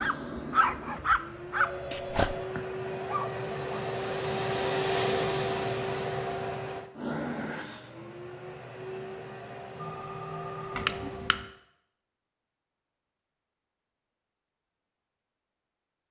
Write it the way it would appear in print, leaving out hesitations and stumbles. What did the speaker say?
(no speech)